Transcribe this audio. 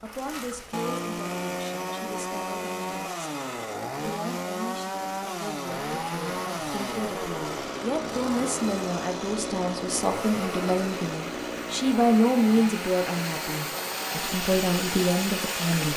Upon this close interrogation, she discovered her thoughts. Beyond any shadow, yet though Miss Milner at those times was softened into melancholy, she by no means appeared unhappy. It people down to the end of the candle.